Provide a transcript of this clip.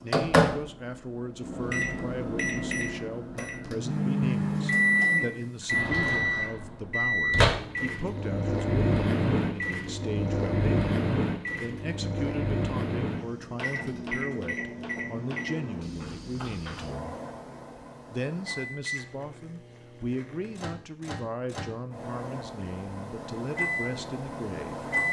Nay, afterwards affirmed by a witness who shall presently be nameless, that in the seclusion of the bower he poked out his wooden in stage rendezvous, then executed a taunting or triumphant pirouette on the genuine leg remaining to him. Then, said Mrs. Boffin, we agree not to revive John Harmon's name, but to let it rest in the grave.